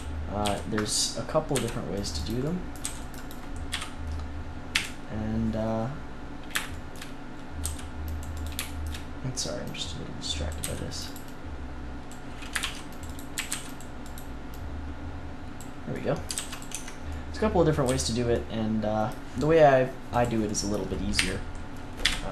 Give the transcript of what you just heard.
There's a couple different ways to do them, and I'm sorry, I'm just a little distracted by this. There we go. There's a couple of different ways to do it, and the way I do it is a little bit easier.